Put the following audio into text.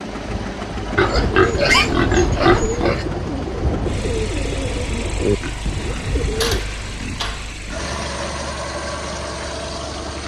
(no speech)